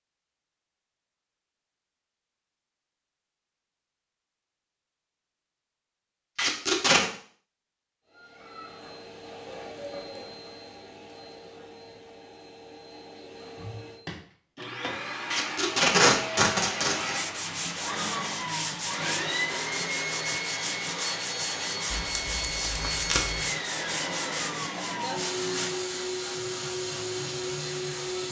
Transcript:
(no speech)